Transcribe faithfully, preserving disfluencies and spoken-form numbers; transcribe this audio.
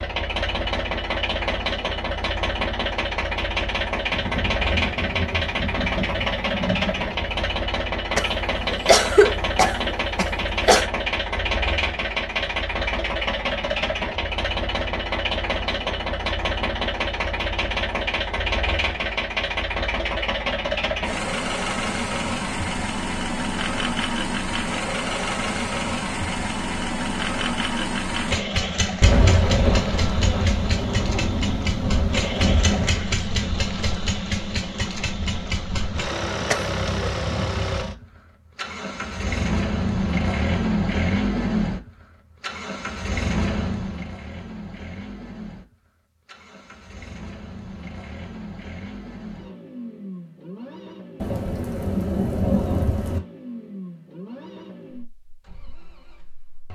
(no speech)